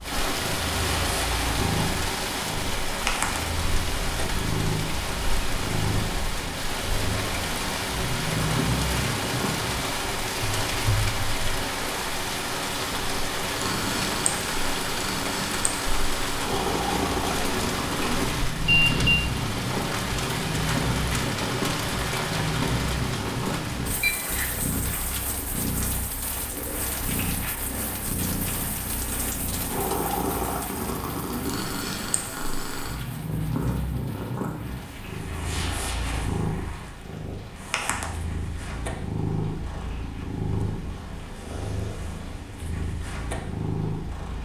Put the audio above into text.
(no speech)